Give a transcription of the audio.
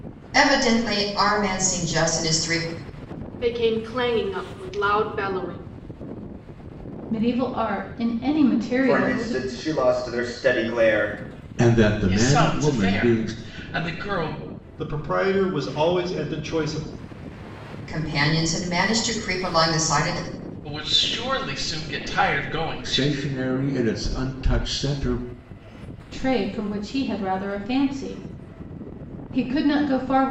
Evidently, our man St. Just and his 3... They came clanging up with loud bellowing. Medieval art, in any material... For an instant, she lost their steady glare. And that the man and woman being... And the girl... The proprietor was always at the choice of... Companions had managed to creep along the side of the... But would surely soon get tired of going. Stationary in its untouched center. Trade for which he had rather a fancy. He could not go far